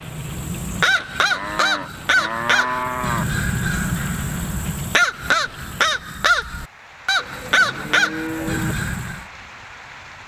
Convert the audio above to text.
(no speech)